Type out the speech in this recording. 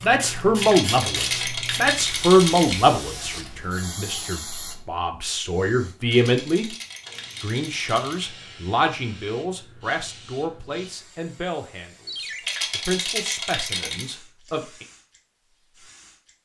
That's her malevolence. That's her malevolence, returned Mr. Bob Sawyer vehemently. Green shutters, lodging bills, brass door plates, and bell handles, the principal specimens of